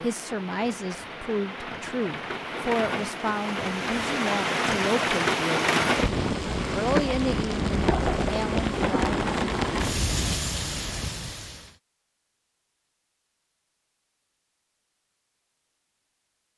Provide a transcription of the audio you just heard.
His surmises proved true, for it was found an easy manner to locate the alien. Early in the evening, Alan